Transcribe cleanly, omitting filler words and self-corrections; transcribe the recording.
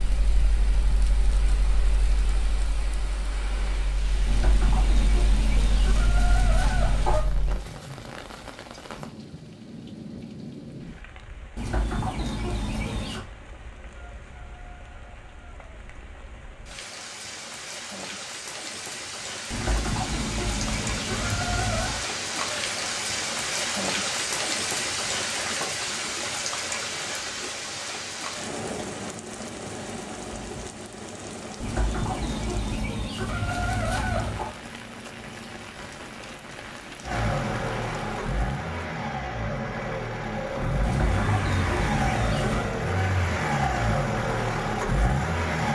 (no speech)